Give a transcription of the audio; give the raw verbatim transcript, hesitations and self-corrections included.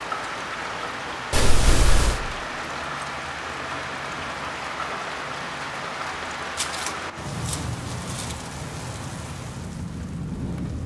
(no speech)